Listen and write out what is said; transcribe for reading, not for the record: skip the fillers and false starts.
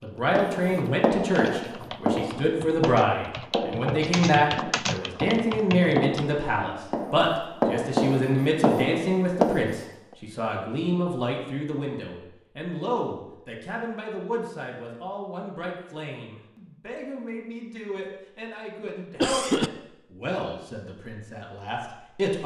The bridal train went to church, where she stood for the bride, and when they came back, there was dancing and merriment in the palace. But, just as she was in the midst of dancing with the prince, she saw a gleam of light through the window, and lo, the cabin by the woodside was all one bright flame. Beggar made me do it, and I couldn't help it. Well, said the prince at last, it's